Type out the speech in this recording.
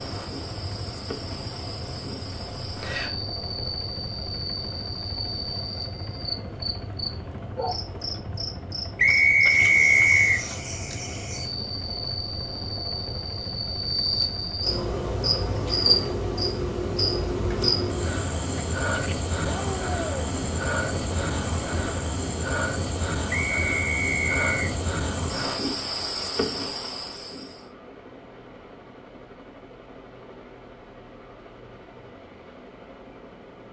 (no speech)